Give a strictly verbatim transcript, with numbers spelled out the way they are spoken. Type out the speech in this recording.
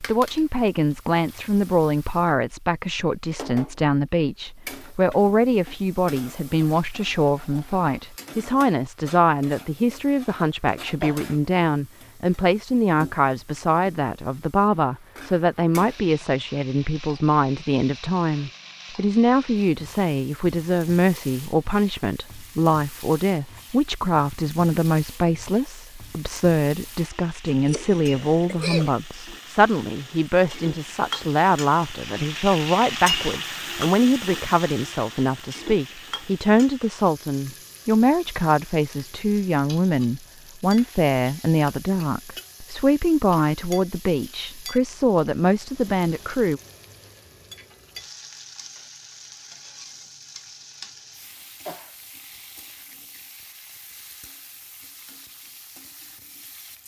The watching pagans glanced from the brawling pirates back a short distance down the beach, where already a few bodies had been washed ashore from the fight. His Highness desired that the history of the Hunchback should be written down and placed in the archives beside that of the Barber, so that they might be associated in people's mind to the end of time. It is now for you to say if we deserve mercy or punishment, life or death. Witchcraft is one of the most baseless, absurd, disgusting and silly of all the humbugs. Suddenly he burst into such loud laughter that he fell right backwards, and when he had recovered himself enough to speak, he turned to the Sultan. Your marriage card faces two young women, one fair and the other dark. Sweeping by toward the beach, Chris saw that most of the bandit crew